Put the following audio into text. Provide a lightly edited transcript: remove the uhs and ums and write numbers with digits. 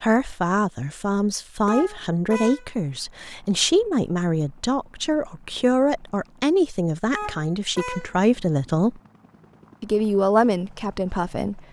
Her father farms 500 acres, and she might marry a doctor or curate or anything of that kind if she contrived a little. To give you a lemon, Captain Puffin,